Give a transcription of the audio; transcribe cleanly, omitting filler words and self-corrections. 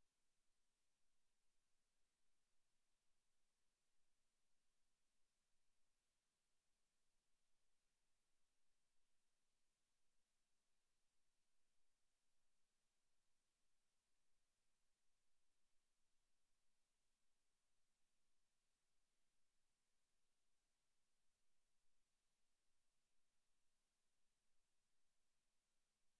(no speech)